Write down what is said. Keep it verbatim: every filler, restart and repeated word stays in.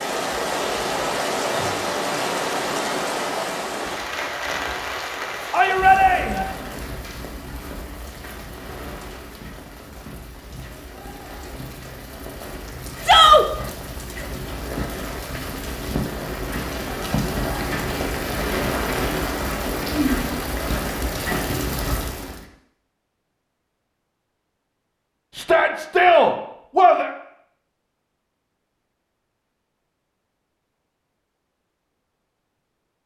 Are you ready? Go! Stand still! What the...